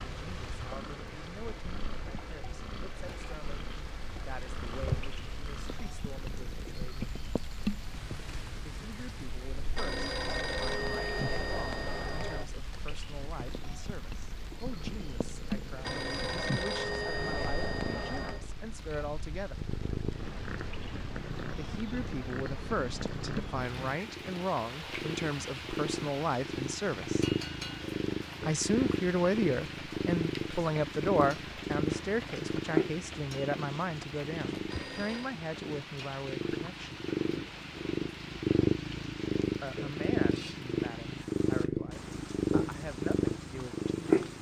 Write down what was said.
However, we know it can be accurate. It looks externally. That is the way in which this street storm is behaving. The Hebrew people were the first to right and wrong in terms of personal life and service. Oh genius, I cried. This wishes of my life be genius, and spare it all together. The Hebrew people were the first to define right and wrong in terms of personal life and service. I soon cleared away the earth, and, pulling up the door, found a staircase which I hastily made up my mind to go down, carrying my hatchet with me by way of protection. A man, madam, I replied. I have nothing to do with